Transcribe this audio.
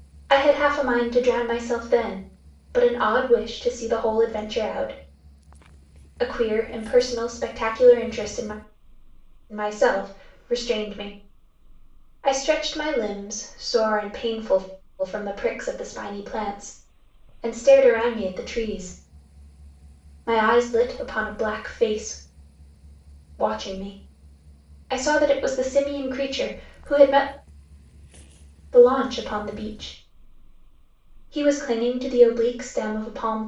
I had half a mind to drown myself then, but an odd wish to see the whole adventure out, a queer, impersonal, spectacular interest in myself, restrained me. I stretched my limbs, sore and painful from the pricks of the spiny plants, and stared around me at the trees. My eyes lit upon a black face, watching me. I saw that it was the simian creature who had met the launch upon the beach. He was clinging to the oblique stem of a palm